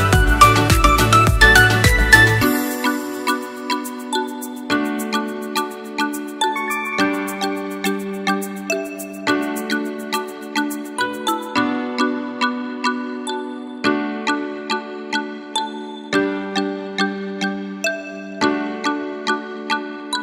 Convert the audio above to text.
(no speech)